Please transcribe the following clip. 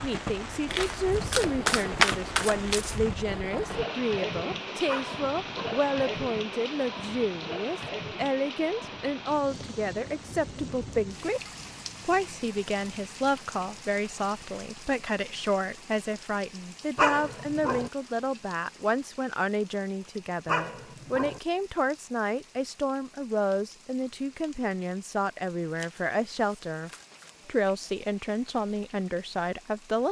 Methinks he deserves some return for this wondrously generous, agreeable, tasteful, well-appointed, luxurious, elegant, and altogether acceptable banquet. Twice he began his love call very softly, but cut it short, as if frightened. The dove and the wrinkled little bat once went on a journey together. When it came towards night, a storm arose, and the two companions sought everywhere for a shelter. "Trail's the entrance on the underside of the lake,"